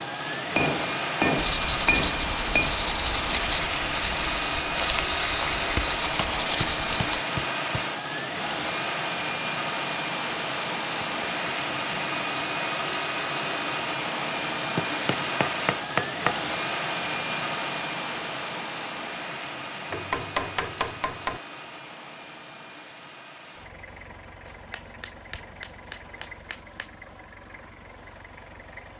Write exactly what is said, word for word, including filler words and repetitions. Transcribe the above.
(no speech)